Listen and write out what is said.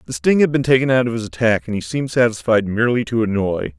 The sting had been taken out of his attack, and he seemed satisfied merely to annoy.